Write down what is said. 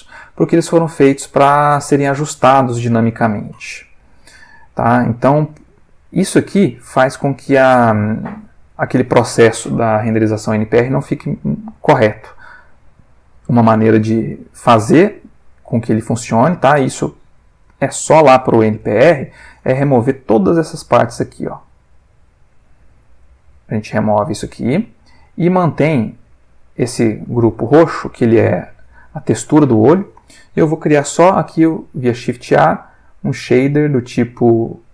porque eles foram feitos para serem ajustados dinamicamente. Tá? Então, isso aqui faz com que aquele processo da renderização NPR não fique correto. Uma maneira de fazer com que ele funcione, tá? Isso é só lá para o NPR, é remover todas essas partes aqui, ó. A gente remove isso aqui e mantém esse grupo roxo, que ele é a textura do olho. Eu vou criar só aqui, via Shift A, um shader do tipo